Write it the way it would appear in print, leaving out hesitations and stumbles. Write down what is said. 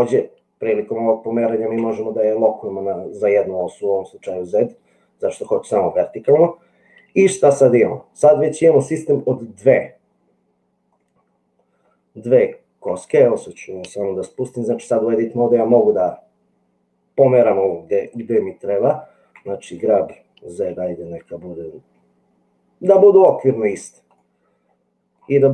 prilikom ovog pomeranja mi možemo da je lokujemo za jednu osu, u ovom slučaju Z, zašto hoće samo vertikalno. I šta sad imamo? Sad već imamo sistem od dve koske, evo sad ću samo da spustim, znači sad u edit modu ja mogu da pomeram ovo gde mi treba, znači grab Z, ajde neka bude, da budu okvirno iste. I da